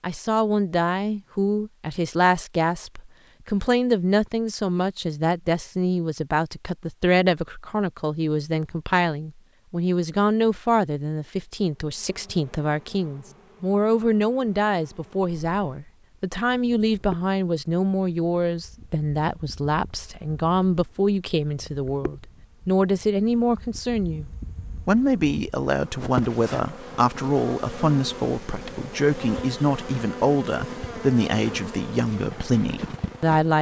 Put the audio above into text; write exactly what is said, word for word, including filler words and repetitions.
I saw one die, who, at his last gasp, complained of nothing so much as that destiny was about to cut the thread of a chronicle he was then compiling, when he was gone no farther than the fifteenth or sixteenth of our kings. Moreover, no one dies before his hour. The time you leave behind was no more yours than that was lapsed and gone before you came into the world, nor does it any more concern you. One may be allowed to wonder whether, after all, a fondness for practical joking is not even older than the age of the younger Pliny. Thy life